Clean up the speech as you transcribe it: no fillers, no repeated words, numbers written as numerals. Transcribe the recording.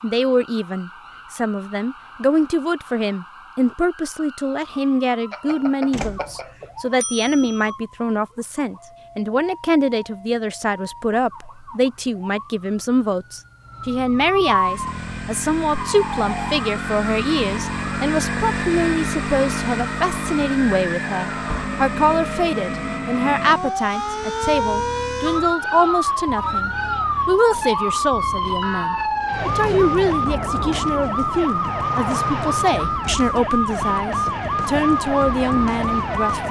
They were even, some of them, going to vote for him, and purposely to let him get a good many votes, so that the enemy might be thrown off the scent, and when a candidate of the other side was put up, they too might give him some votes. She had merry eyes, a somewhat too plump figure for her years, and was popularly supposed to have a fascinating way with her. Her color faded, and her appetite, at table, dwindled almost to nothing. "We will save your soul," said the young man. "But are you really the executioner of Bethune, as these people say?" Kushner opened his eyes, turned toward the young man and grasped